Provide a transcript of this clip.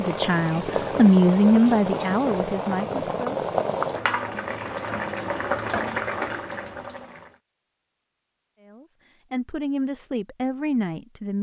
the child, amusing him by the hour with his microscope. And putting him to sleep every night to the